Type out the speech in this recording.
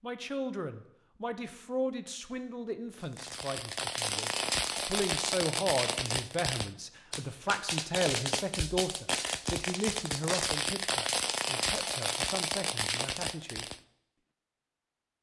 "My children! My defrauded, swindled infants!" cried his second wolf, pulling so hard in his vehemence at the flaxen tail of his second daughter that he lifted her up on tiptoe and kept her for some seconds in that attitude.